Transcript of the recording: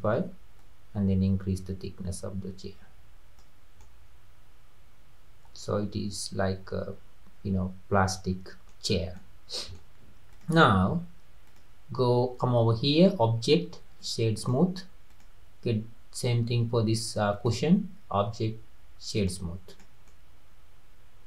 5 and then increase the thickness of the chair. So it is like a plastic chair. Now come over here, object, shade smooth, get same thing for this cushion, object, shade smooth.